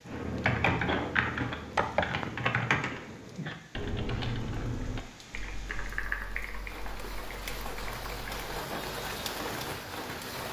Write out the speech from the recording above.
(no speech)